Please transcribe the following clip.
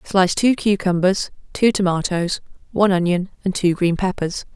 Slice 2 cucumbers, 2 tomatoes, 1 onion and 2 green peppers.